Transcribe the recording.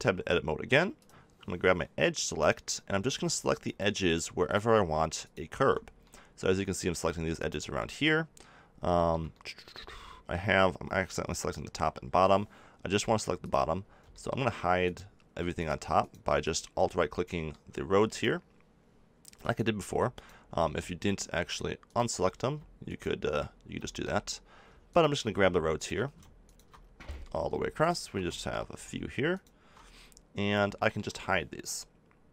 tab to edit mode again. I'm going to grab my edge select, and I'm just going to select the edges wherever I want a curb. So as you can see, I'm selecting these edges around here. I'm accidentally selecting the top and bottom. I just want to select the bottom. So I'm going to hide everything on top by just alt-right clicking the roads here, like I did before. If you didn't actually unselect them, you could just do that. But I'm just going to grab the roads here all the way across. We just have a few here, and I can just hide these.